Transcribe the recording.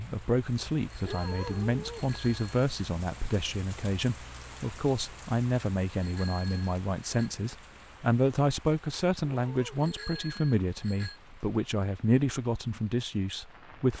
of Broken Sleep that I made immense quantities of verses on that pedestrian occasion. Of course, I never make any when I am in my right senses, and that I spoke a certain language once pretty familiar to me, but which I have nearly forgotten from disuse, with